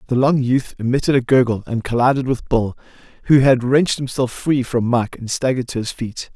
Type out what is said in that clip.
The long youth emitted a gurgle and collided with Bill, who had wrenched himself free from Mike and staggered to his feet.